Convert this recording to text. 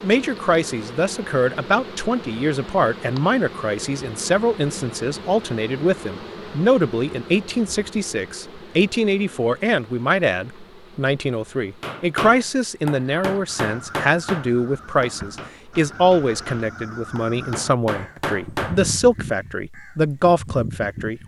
Major crises thus occurred about 20 years apart, and minor crises in several instances alternated with them, notably in 1866, 1884, and, we might add, 1903. A crisis in the narrower sense has to do with prices, is always connected with money in some way. The silk factory, the golf club factory,